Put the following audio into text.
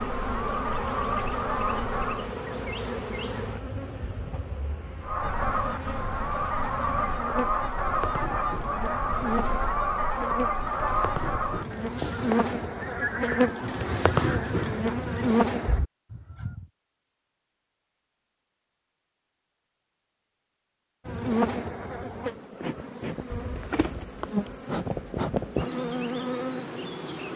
(no speech)